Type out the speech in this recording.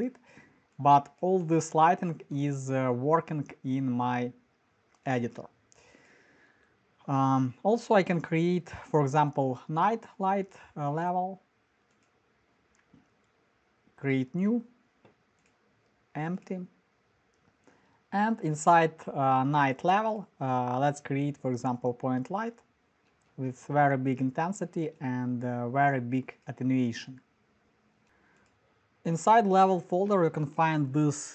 it, but all this lighting is working in my editor. Also I can create, for example, night light level, create new, empty, and inside night level let's create, for example, point light with very big intensity and very big attenuation. Inside level folder you can find this